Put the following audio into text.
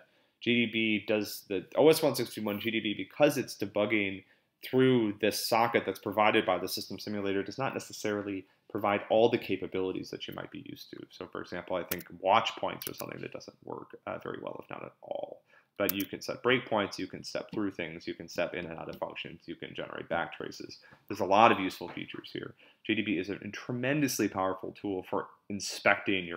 GDB does the OS161 GDB, because it's debugging through this socket that's provided by the system simulator, does not necessarily provide all the capabilities that you might be used to. So for example, I think watch points are something that doesn't work very well, if not at all. But you can set breakpoints, you can step through things, you can step in and out of functions, you can generate backtraces. There's a lot of useful features here. GDB is a tremendously powerful tool for inspecting your